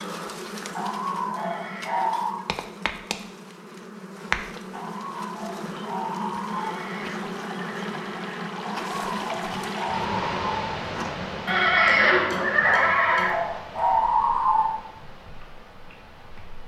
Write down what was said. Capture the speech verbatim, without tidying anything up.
(no speech)